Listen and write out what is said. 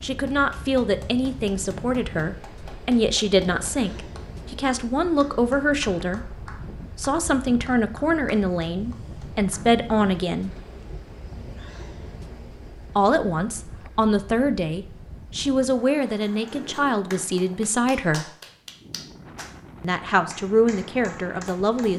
She could not feel that anything supported her, and yet she did not sink. She cast one look over her shoulder, saw something turn a corner in the lane, and sped on again. All at once, on the third day, she was aware that a naked child was seated beside her. That house to ruin the character of the loveliest